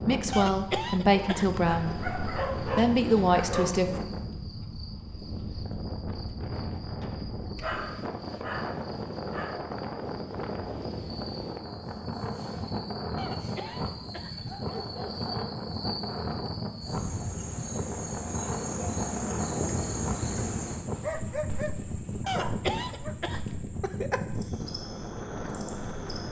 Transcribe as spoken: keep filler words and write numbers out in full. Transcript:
Mix well and bake until brown. Then beat the whites to a stiff